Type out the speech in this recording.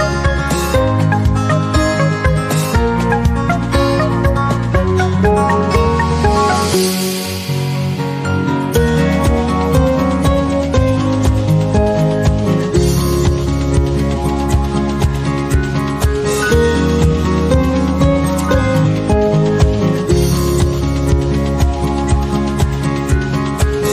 (no speech)